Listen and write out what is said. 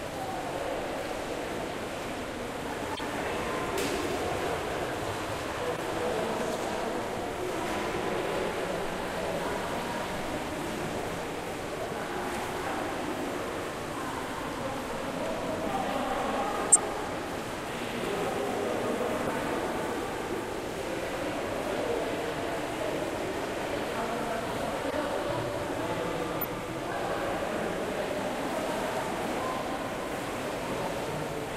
(no speech)